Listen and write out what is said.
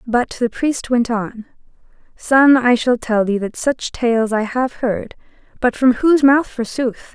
But the priest went on, "Son, I shall tell thee that such tales I have heard, but from whose mouth forsooth?